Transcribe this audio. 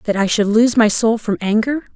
that I should lose my soul from anger?